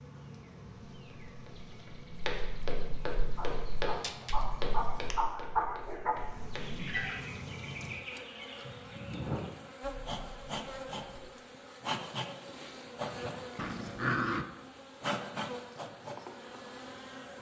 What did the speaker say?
(no speech)